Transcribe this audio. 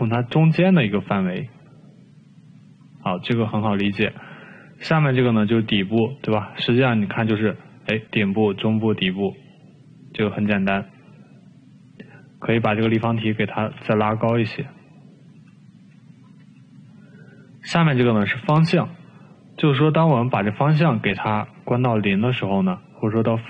从它中间的一个范围。好，这个很好理解。下面这个呢就是底部，对吧？实际上你看就是顶部、中部、底部，这个很简单。可以把这个立方体给它再拉高一些。下面这个呢是方向，就是说当我们把这方向给它关到0的时候呢，或者说到